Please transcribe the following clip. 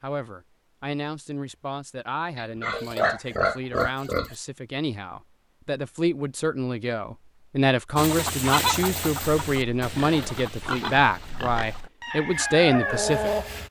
However, I announced in response that I had enough money to take the fleet around to the Pacific anyhow, that the fleet would certainly go, and that if Congress did not choose to appropriate enough money to get the fleet back, why, it would stay in the Pacific.